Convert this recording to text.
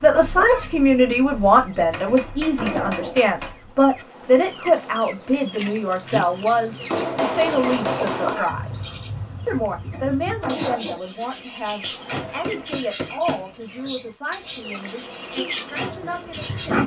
That the science community would want Benda was easy to understand, but that it could outbid the New York Bell was, to say the least, a surprise. Furthermore, that a man like Benda would want to have anything at all to do with the science community was strange enough in itself.